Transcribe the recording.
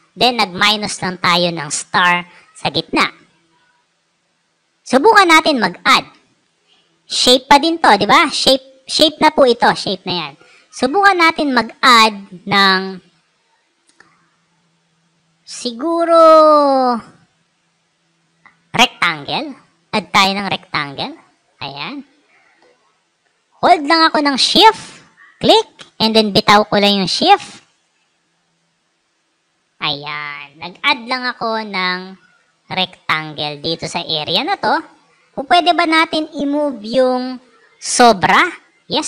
Then, nag-minus lang tayo ng star sa gitna. Subukan natin mag-add. Shape pa din to, di ba? Shape na po ito. Shape na yan. Subukan natin mag-add ng siguro rectangle. Add tayo ng rectangle. Ayan. Hold lang ako ng shift. Click. And then bitaw ko lang yung shift. Ayan. Nag-add lang ako ng rectangle dito sa area na to. Kung pwede ba natin i-move yung sobra? Yes,